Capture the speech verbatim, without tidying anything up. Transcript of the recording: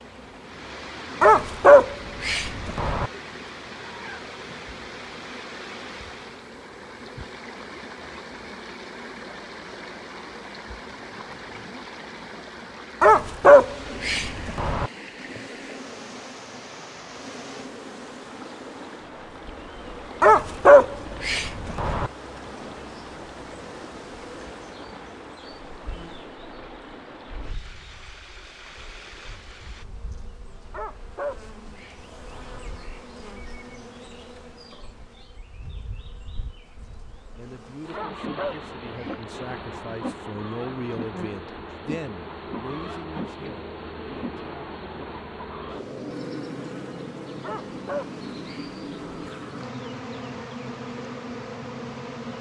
And a beautiful simplicity has been sacrificed for no real advantage. Then, raising his head,